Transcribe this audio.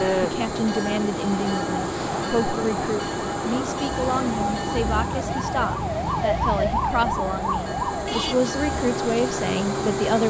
the captain demanded indignantly. Quoth the recruit, "Me speak along him, say Bacchus he stop, that felly he cross along me," which was the recruit's way of saying that the other